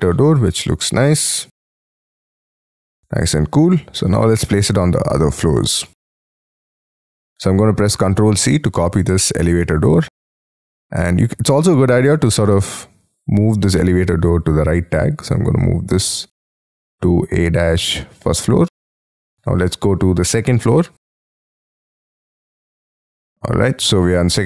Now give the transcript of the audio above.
tractor door, which looks nice and cool. So now let's place it on the other floors. So I'm going to press Ctrl+C to copy this elevator door. And it's also a good idea to sort of move this elevator door to the right tag. So I'm going to move this to A- first floor. Now let's go to the second floor. Alright, so we are on second